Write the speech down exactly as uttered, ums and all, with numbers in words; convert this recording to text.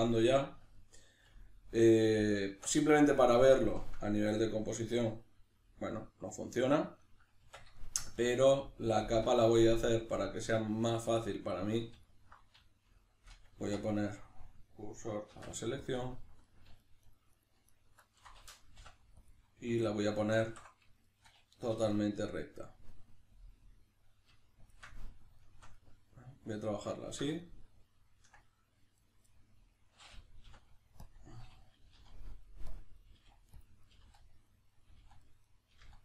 ya eh, simplemente para verlo a nivel de composición, bueno, no funciona, pero la capa la voy a hacer para que sea más fácil para mí. Voy a poner cursor a la selección y la voy a poner totalmente recta. Voy a trabajarla así.